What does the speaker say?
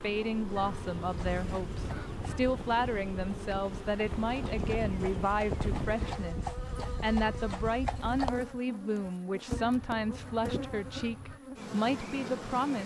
fading blossom of their hopes, still flattering themselves that it might again revive to freshness, and that the bright unearthly bloom which sometimes flushed her cheek might be the promise